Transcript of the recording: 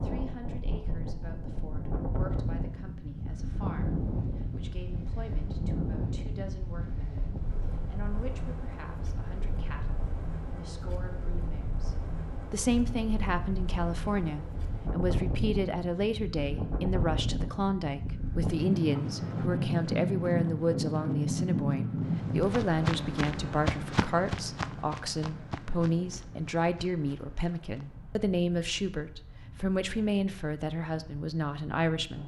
300 acres about the fort were worked by the company as a farm, which gave employment to about 24 workmen, and on which were perhaps 100 cattle and a score of brood mares. The same thing had happened in California, and was repeated at a later day in the rush to the Klondike. With the Indians, who were camped everywhere in the woods along the Assiniboine, the overlanders began to barter for carts, oxen, ponies, and dried deer meat or pemmican, with the name of Schubert, from which we may infer that her husband was not an Irishman.